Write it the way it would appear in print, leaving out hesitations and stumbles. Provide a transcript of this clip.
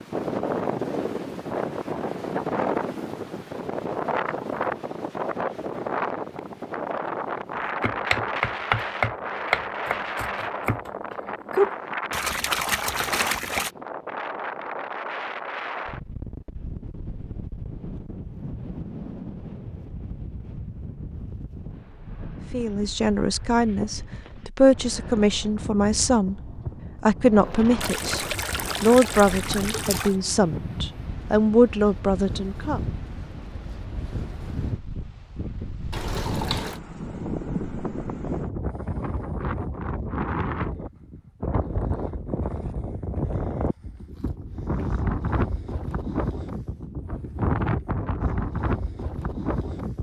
Feel his generous kindness to purchase a commission for my son. I could not permit it. Lord Brotherton had been summoned, and would Lord Brotherton come?